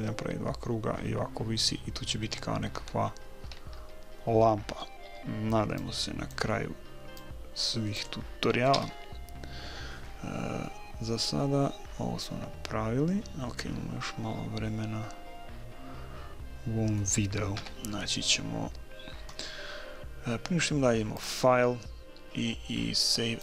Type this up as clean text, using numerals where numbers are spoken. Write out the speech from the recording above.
napravi dva kruga i ovako visi i tu će biti kao nekakva lampa. Nadajmo se na kraju svih tutoriala. Za sada ovo smo napravili. Ok, imamo još malo vremena u ovom videu. Znači ćemo prije što dalje imamo file i save